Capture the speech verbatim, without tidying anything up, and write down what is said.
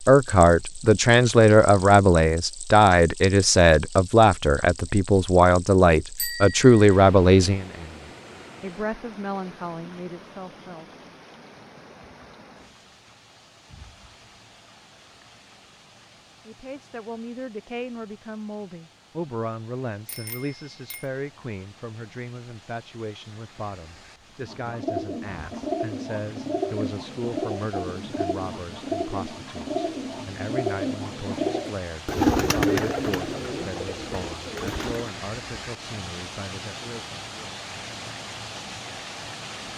Urquhart, the translator of Rabelais, died, it is said, of laughter at the people's wild delight, a truly Rabelaisian end. A breath of melancholy made itself felt. A taste that will neither decay nor become moldy. Oberon relents and releases his fairy queen from her dream of infatuation with Bottom, disguised as an ass, and says it was a school for murderers and robbers and prostitutes, and every night when the torches flared, the creative force was steadily spawned, natural and artificial scenery find it at will.